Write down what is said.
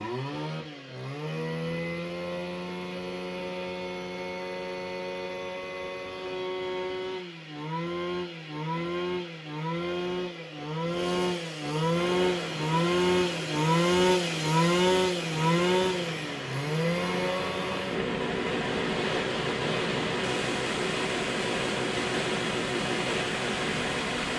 (no speech)